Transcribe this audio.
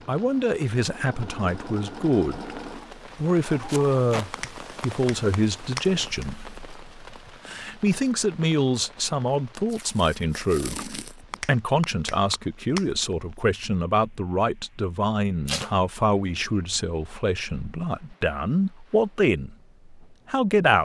I wonder if his appetite was good, or if also his digestion. Methinks at meals some odd thoughts might intrude, and conscience ask a curious sort of question about the right divine, how far we should sell flesh and blood. Done? What then? How get out?